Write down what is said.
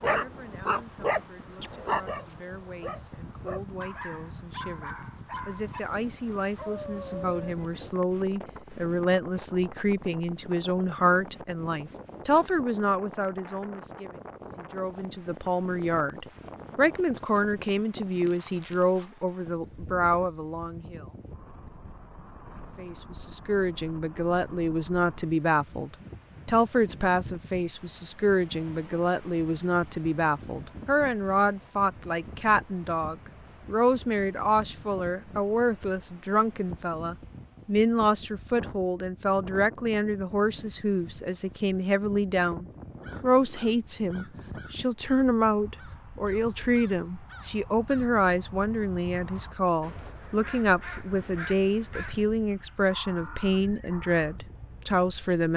Reverend Allan Telford looked across his bare waste and cold white hills and shivered, as if the icy lifelessness about him were slowly and relentlessly creeping into his own heart and life. Telford was not without his own misgivings as he drove into the Palmer yard. Rankeman's Corner came into view as he drove over the brow of a long hill. Telford's face was discouraging, but Galletly was not to be baffled. Her and Rod fought like cat and dog. Rose married Osh Fuller, a worthless, drunken fellow. Min lost her foothold and fell directly under the horses' hoofs as they came heavily down. Rose hates him. She'll turn him out, or ill-treat him. She opened her eyes wonderingly at his call, looking up with a dazed, appealing expression of pain and dread. "House for the